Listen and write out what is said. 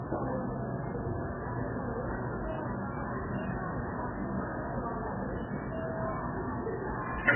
(no speech)